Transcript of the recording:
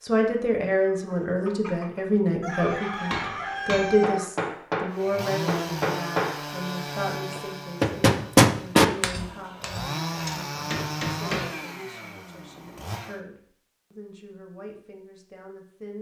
So I did their errands and went early to bed every night without complaint, though I did this the more regularly and without mistaking heard. Then drew her white fingers down the thin